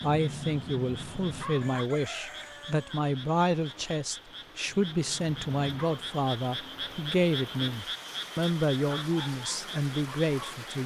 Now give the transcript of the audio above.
I think you will fulfill my wish that my bridal chest should be sent to my godfather who gave it me. Remember your goodness and be grateful to